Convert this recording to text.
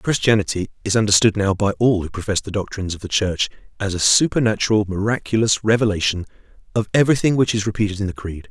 Christianity is understood now by all who profess the doctrines of the Church as a supernatural, miraculous revelation of everything which is repeated in the Creed.